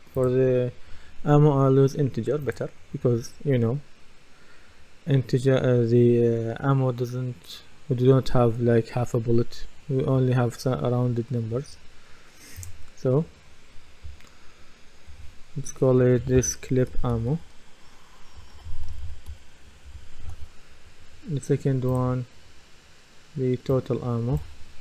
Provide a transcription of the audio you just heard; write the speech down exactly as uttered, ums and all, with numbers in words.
For the ammo I'll use integer better, because you know integer uh, the uh, ammo doesn't we don't have like half a bullet, we only have some rounded numbers. So let's call it this clip ammo. The second one the total ammo.